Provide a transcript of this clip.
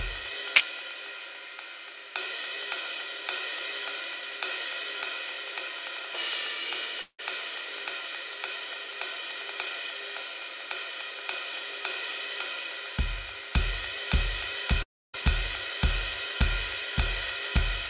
(no speech)